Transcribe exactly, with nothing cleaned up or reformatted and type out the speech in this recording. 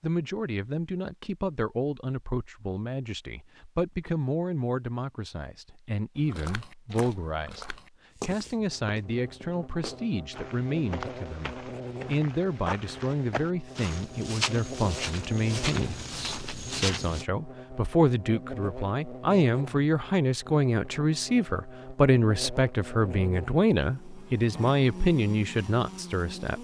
The majority of them do not keep up their old unapproachable majesty, but become more and more democratized, and even vulgarized, casting aside the external prestige that remained to them, and thereby destroying the very thing it was their function to maintain. Said Sancho. Before the Duke could reply, I am, for your highness, going out to receive her, but in respect of her being a duenna, it is my opinion you should not stir a step.